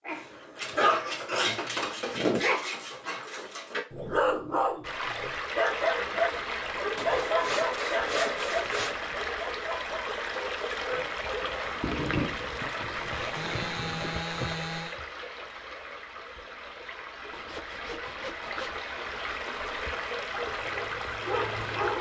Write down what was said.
(no speech)